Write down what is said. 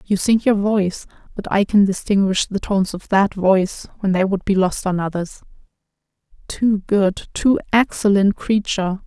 You sing your voice, but I can distinguish the tones of that voice when they would be lost on others. Too good, too excellent creature,